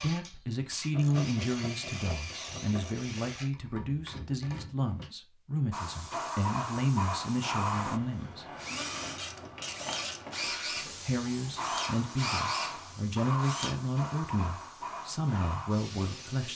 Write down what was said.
Damp is exceedingly injurious to dogs and is very likely to produce diseased lungs, rheumatism, and lameness in the shoulder and limbs. Harriers and beagles are generally fed on oatmeal, somehow well-worked flesh.